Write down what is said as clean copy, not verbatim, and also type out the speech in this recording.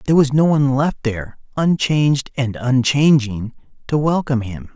There was no one left there, unchanged and unchanging, to welcome him.